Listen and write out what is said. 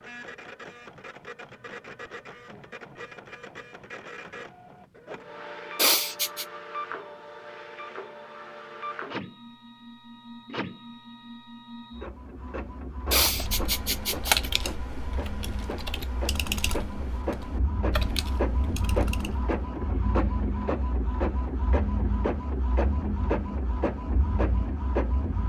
(no speech)